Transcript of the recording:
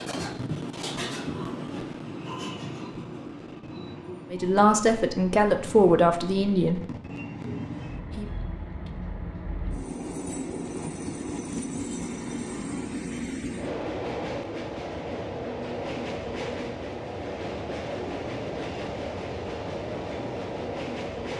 Made a last effort and galloped forward after the Indian.